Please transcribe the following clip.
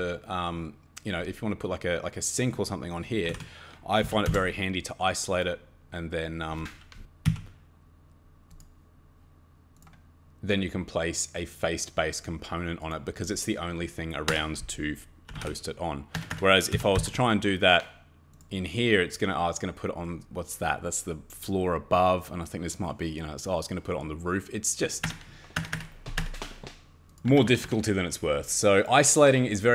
you know, if you want to put like a sink or something on here, I find it very handy to isolate it, and then you can place a face-based component on it because it's the only thing around to host it on. Whereas if I was to try and do that in here, it's gonna put it on, what's that? That's the floor above, and I think this might be, you know, it's gonna put it on the roof. It's just more difficulty than it's worth. So isolating is very